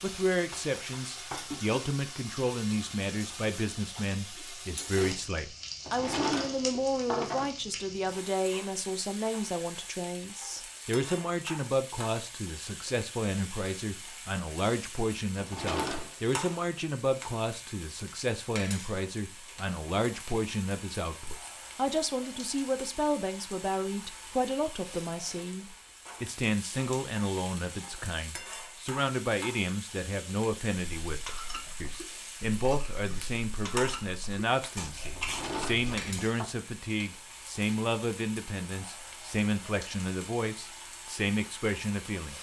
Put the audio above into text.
With rare exceptions, the ultimate control in these matters by businessmen is very slight. I was looking in the Memorial of Wrychester the other day and I saw some names I want to trace. There is a margin above cost to the successful enterpriser on a large portion of his output. There is a margin above cost to the successful enterpriser on a large portion of his output. I just wanted to see where the Spellbanks were buried. Quite a lot of them, I see. It stands single and alone of its kind, surrounded by idioms that have no affinity with it. In both are the same perverseness and obstinacy, same endurance of fatigue, same love of independence, same inflection of the voice, same expression of feeling.